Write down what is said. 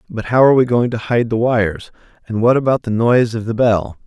But how are we going to hide the wires? And what about the noise of the bell?